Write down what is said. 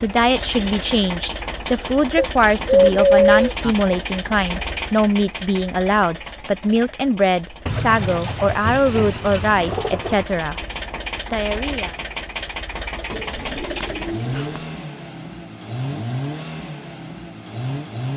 The diet should be changed. The food requires to be of a non-stimulating kind, no meat being allowed, but milk and bread, sago or arrowroot or rice, etc. Diarrhea.